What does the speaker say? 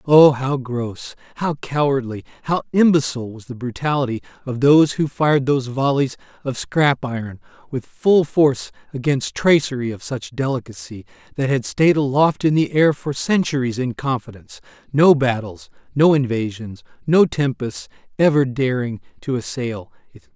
Oh, how gross, how cowardly, how imbecile was the brutality of those who fired those volleys of scrap iron with full force against tracery of such delicacy that had stayed aloft in the air for centuries in confidence, no battles, no invasions, no tempests ever daring to assail